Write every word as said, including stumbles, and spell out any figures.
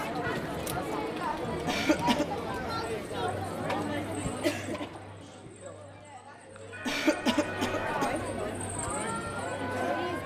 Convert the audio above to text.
(no speech)